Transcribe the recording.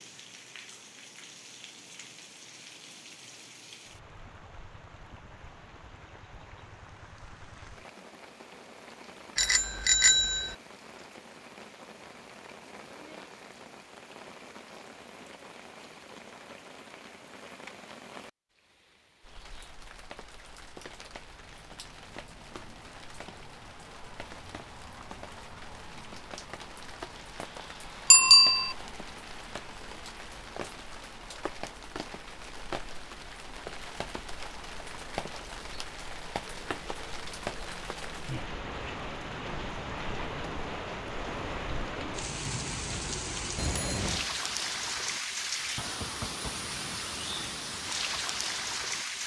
(no speech)